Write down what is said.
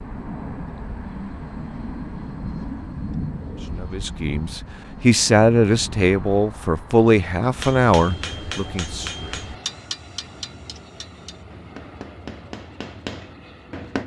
Of his schemes. He sat at his table for fully half an hour, looking straight.